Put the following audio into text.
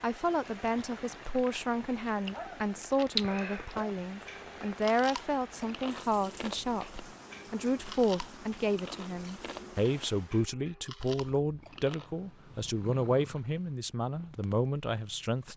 I followed the bent of his poor shrunken hand, and sought among the pilings, and there I felt something hard and sharp, and drew it forth and gave it to him. "Behave so brutally to poor Lord Delacour, as to run away from him in this manner, the moment I have strength